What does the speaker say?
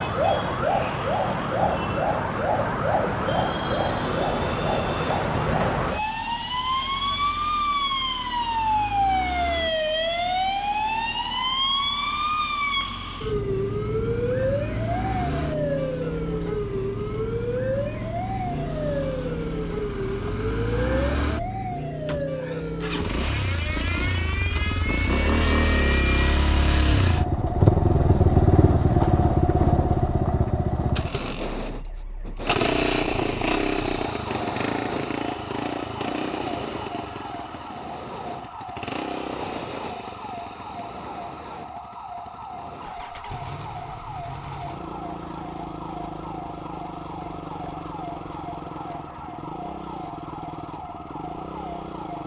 (no speech)